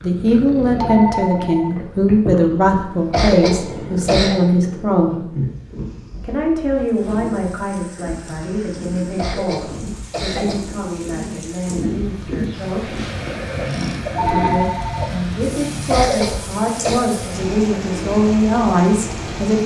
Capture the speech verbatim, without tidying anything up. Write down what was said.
The eagle let enter the king, who, with a wrathful face, was sitting on his throne. Can I tell you why my kite is like Buddy, the king of his ball? The king told me that the man minister told. This is what his heart was as it was with his lonely eyes, as it